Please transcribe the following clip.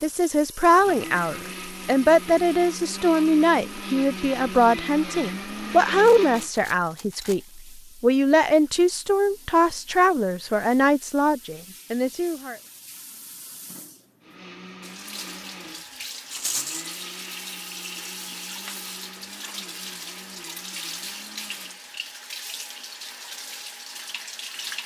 This is his prowling hour, and but that it is a stormy night, he would be abroad hunting. What ho, Master Owl, he squeaked. Will you let in 2 storm-tossed travelers for a night's lodging? And the 2 hearts.